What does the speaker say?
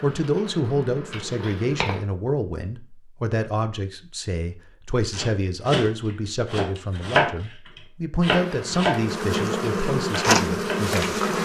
Or to those who hold out for segregation in a whirlwind, or that objects, say, twice as heavy as others would be separated from the water, we point out that some of these fishes were twice as heavy as others.